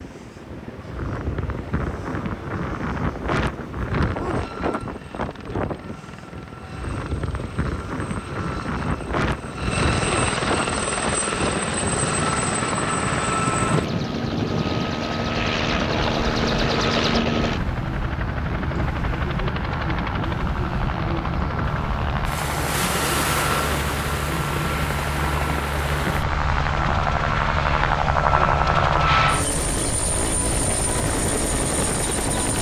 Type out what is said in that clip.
(no speech)